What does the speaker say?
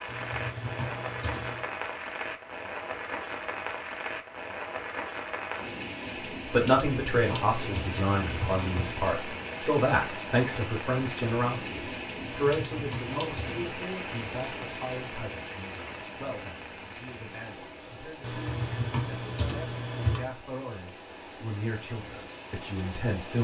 But nothing betrayed a hostile design on Carlene's part. Still that, thanks to her friend's generosity, Teresa was the most faithful and best retired peasant in Europe. Well then, she was abandoned. Compared to Gasparo were mere children that you intend